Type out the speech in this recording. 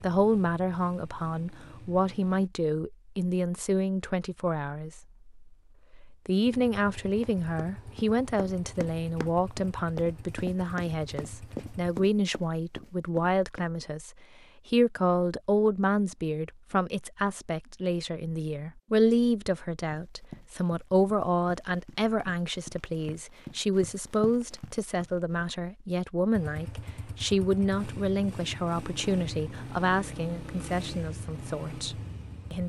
The whole matter hung upon what he might do in the ensuing 24 hours. The evening after leaving her, he went out into the lane and walked and pondered between the high hedges, now greenish-white with wild clematis, here called Old Man's Beard from its aspect later in the year. Relieved of her doubt, somewhat overawed and ever anxious to please, she was disposed to settle the matter, yet womanlike, she would not relinquish her opportunity of asking a concession of some sort.